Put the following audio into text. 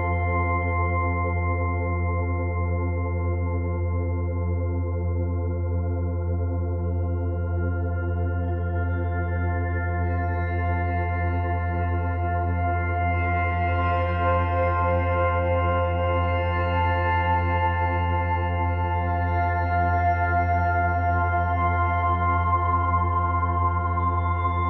(no speech)